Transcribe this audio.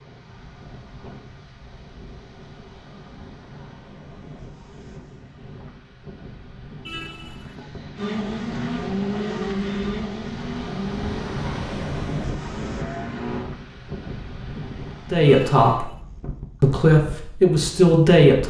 Day at top. The cliff, it was still day at top.